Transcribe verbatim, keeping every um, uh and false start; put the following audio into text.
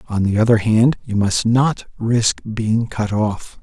On the other hand, you must not risk being cut off.